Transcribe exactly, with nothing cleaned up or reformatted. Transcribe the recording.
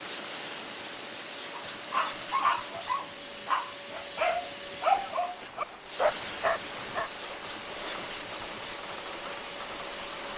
(no speech)